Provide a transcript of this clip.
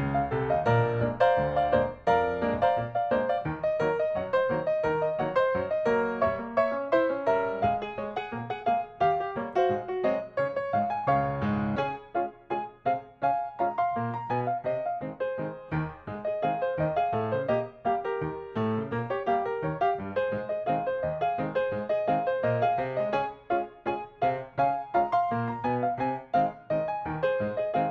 (no speech)